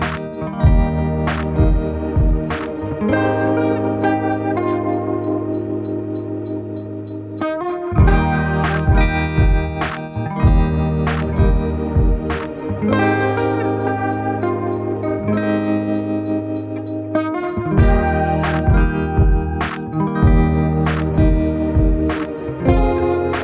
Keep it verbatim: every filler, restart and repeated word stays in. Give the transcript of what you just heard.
(no speech)